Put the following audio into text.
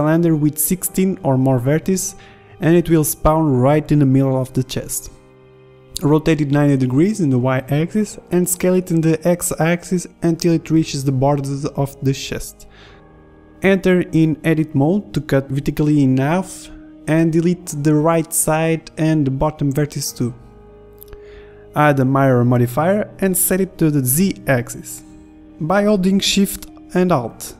calendar with 16 or more vertices, and it will spawn right in the middle of the chest. Rotate it 90 degrees in the y-axis and scale it in the x-axis until it reaches the borders of the chest. Enter in edit mode to cut vertically in half and delete the right side and the bottom vertex too. Add a mirror modifier and set it to the z-axis by holding Shift and Alt.